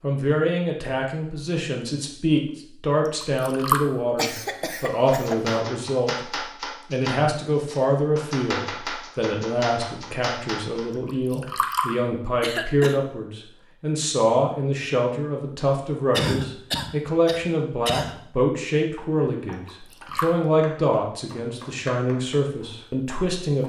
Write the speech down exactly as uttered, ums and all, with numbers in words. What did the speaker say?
From varying attacking positions, its beak darts down into the water, but often without result, and it has to go farther afield. Then at last it captures a little eel. The young pike peered upwards and saw, in the shelter of a tuft of rushes, a collection of black, boat-shaped whirligigs, showing like dots against the shining surface, and twisting